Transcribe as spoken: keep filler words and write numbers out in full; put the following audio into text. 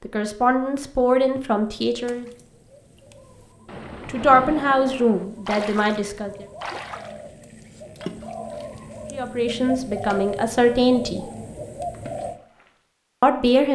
The correspondence poured in from theatre to Torpenhow's room that they might discuss their operations becoming a certainty. Not bear